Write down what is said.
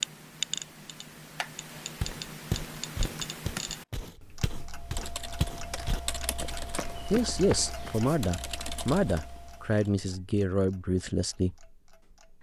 Yes, for murder, cried Mrs. Gilroy breathlessly.